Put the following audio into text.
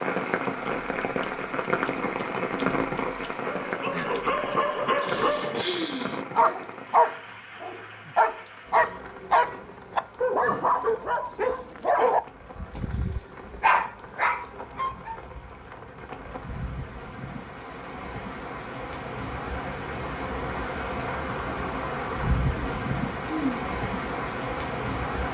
(no speech)